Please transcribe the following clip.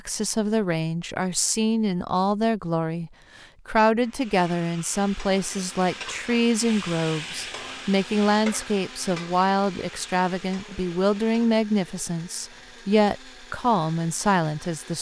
axis of the range are seen in all their glory, crowded together in some places like trees and groves, making landscapes of wild, extravagant, bewildering magnificence, yet calm and silent as the